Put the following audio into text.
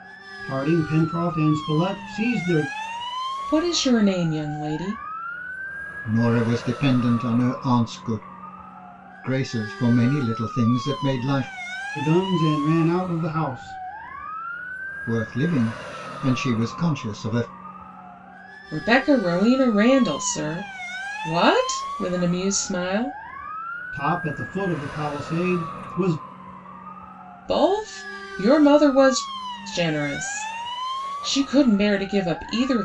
Harding, Pencroft, and Spilett seized their... What is your name, young lady? Nora was dependent on her aunt's good graces for many little things that made life the guns and ran out of the house worth living, and she was conscious of it. Rebecca Rowena Randall, sir. What? With an amused smile. Top at the foot of the palisade was... Both? Your mother was generous. She couldn't bear to give up either